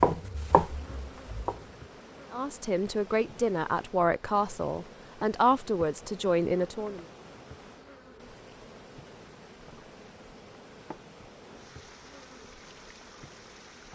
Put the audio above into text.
asked him to a great dinner at Warwick Castle, and afterwards to join in a tournament.